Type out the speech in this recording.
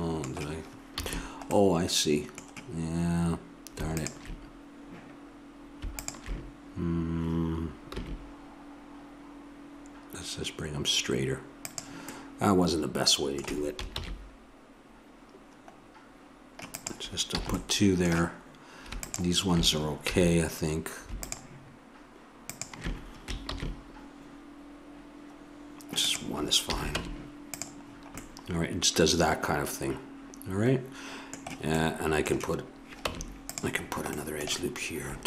Oh, did I? Oh, I see. Yeah, darn it. Let's just bring them straighter. That wasn't the best way to do it. Just to put 2 there. These ones are okay, I think. Just 1 is fine. All right, it just does that kind of thing. All right, and I can put another edge loop here